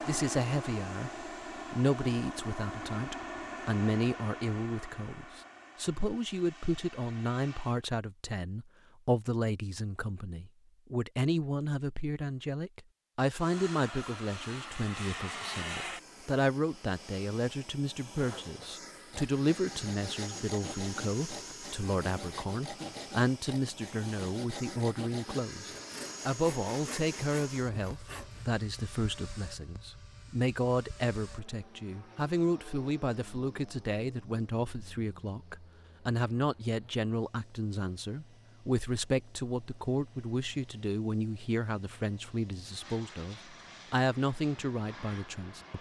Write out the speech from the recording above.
This is a heavy hour. Nobody eats without a doubt, and many are ill with colds. Suppose you had put it on 9 parts out of 10 of the ladies in company. Would any one have appeared angelic? I find in my book of letters, 20th of December, that I wrote that day a letter to Mr. Burgess to deliver to Messrs. Biddulph & Co., to Lord Abercorn, and to Mr. Durno with the order enclosed. Above all, take care of your health. That is the first of blessings. May God ever protect you. Having wrote fully by the felucca today that went off at 3 o'clock, and have not yet General Acton's answer, with respect to what the court would wish you to do when you hear how the French fleet is disposed of, I have nothing to write by the transit.